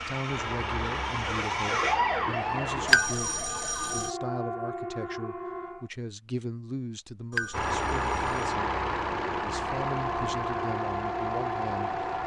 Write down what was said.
town is regular and beautiful, and the houses are built in a style of architecture which has given Luz to the most sporty fancy, as Fromm presented them on one hand